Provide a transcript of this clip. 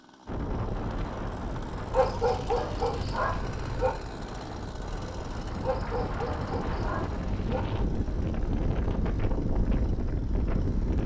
(no speech)